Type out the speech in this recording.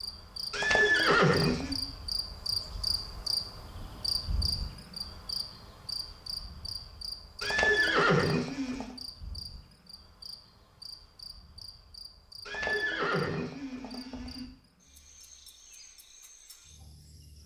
(no speech)